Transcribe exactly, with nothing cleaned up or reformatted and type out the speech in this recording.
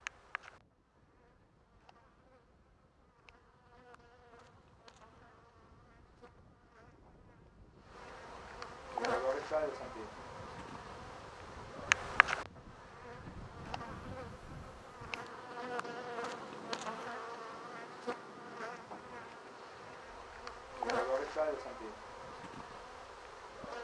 Santi.